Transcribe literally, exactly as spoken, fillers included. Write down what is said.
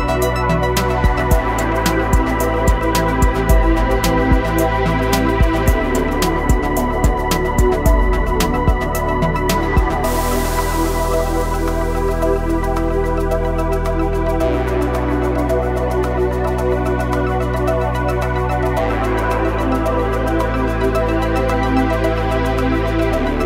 (no speech)